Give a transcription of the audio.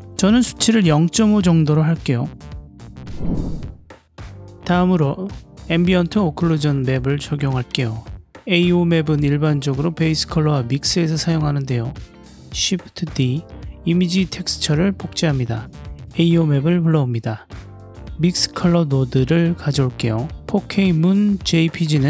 저는 수치를 0.5 정도로 할게요. 다음으로 앰비언트 오클루전 맵을 적용할게요. AO 맵은 일반적으로 베이스 컬러와 믹스해서 사용하는데요. Shift D, 이미지 텍스처를 복제합니다. AO 맵을 불러옵니다. 믹스 컬러 노드를 가져올게요. 4K 문 JPG는